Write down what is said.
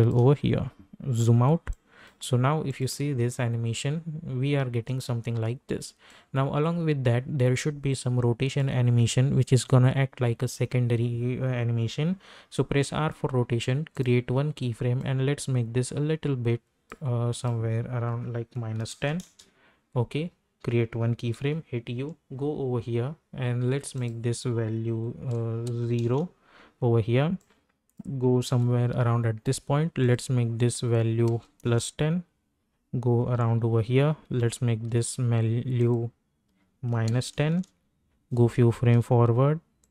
over here, zoom out. So now if you see this animation, we are getting something like this. Now along with that, there should be some rotation animation which is gonna act like a secondary animation. So press R for rotation, create one keyframe, and let's make this a little bit somewhere around like -10. Okay, create one keyframe, hit U, go over here, and let's make this value 0 over here. Go somewhere around at this point, let's make this value +10. Go around over here, let's make this value -10. Go few frames forward,